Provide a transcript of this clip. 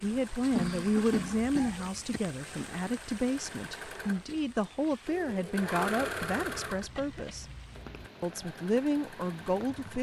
We had planned that we would examine the house together from attic to basement. Indeed, the whole affair had been got up for that express purpose. Goldsmith living or Goldfish